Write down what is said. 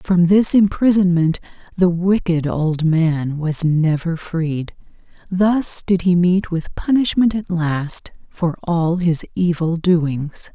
From this imprisonment the wicked old man was never freed. Thus did he meet with punishment at last for all his evil doings.